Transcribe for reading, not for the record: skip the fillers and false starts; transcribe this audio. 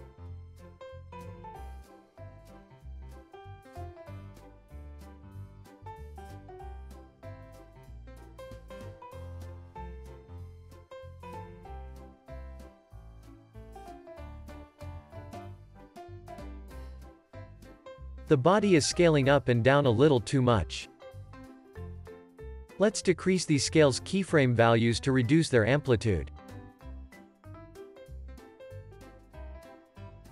The body is scaling up and down a little too much. Let's decrease these scales keyframe values to reduce their amplitude.